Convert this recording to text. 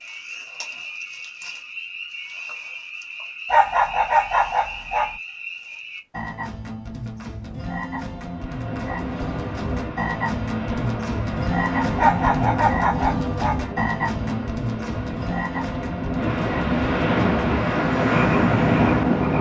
(no speech)